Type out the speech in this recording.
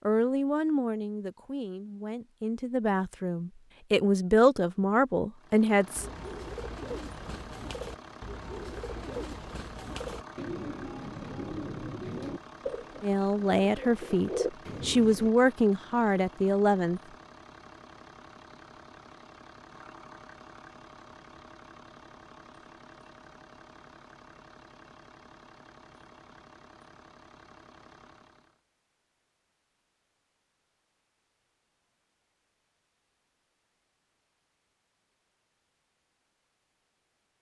Early one morning the queen went into the bathroom. It was built of marble and had snail lay at her feet. She was working hard at the 11th.